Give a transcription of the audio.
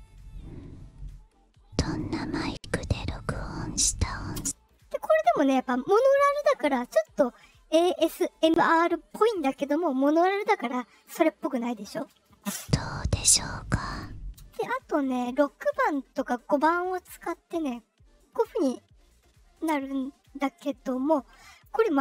どんなマイクで録音した音声で、これでもね、やっぱモノラルだから、ちょっと ASMR っぽいんだけども、モノラルだから、それっぽくないでしょ？どうでしょうか。で、あとね、6番とか5番を使ってね、こういう風になるんだけども、これ